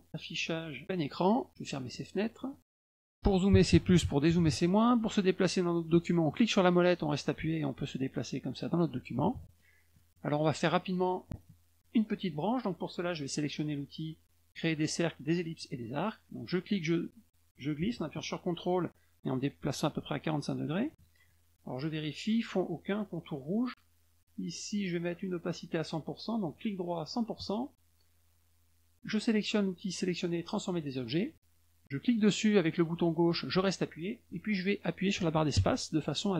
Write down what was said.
Affichage plein écran, je vais fermer ces fenêtres. Pour zoomer c'est plus, pour dézoomer c'est moins. Pour se déplacer dans notre document, on clique sur la molette, on reste appuyé et on peut se déplacer comme ça dans notre document. Alors on va faire rapidement une petite branche, donc pour cela je vais sélectionner l'outil créer des cercles, des ellipses et des arcs. Donc je clique, je glisse en appuyant sur CTRL et en me déplaçant à peu près à 45 degrés. Alors je vérifie, fond aucun, contour rouge. Ici je vais mettre une opacité à 100%, donc clic droit à 100%. Je sélectionne l'outil sélectionner, transformer des objets. Je clique dessus avec le bouton gauche, je reste appuyé, et puis je vais appuyer sur la barre d'espace de façon à